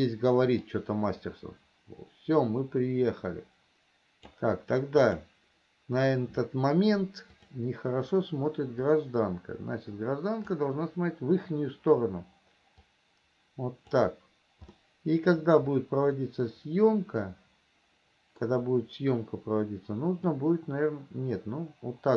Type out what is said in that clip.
Здесь говорит что-то Мастерсов. Все, мы приехали. Так, тогда на этот момент нехорошо смотрит гражданка. Значит, гражданка должна смотреть в ихнюю сторону. Вот так. И когда будет проводиться съемка, нужно будет, наверное, нет, ну, вот так.